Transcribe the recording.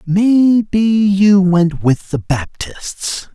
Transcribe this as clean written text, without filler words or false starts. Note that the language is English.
Maybe you went with the Baptists.